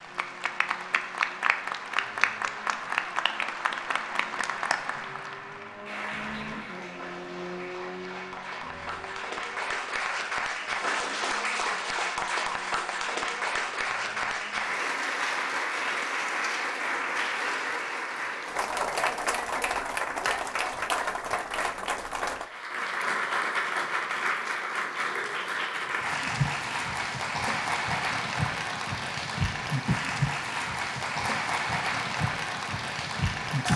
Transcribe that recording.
(no speech)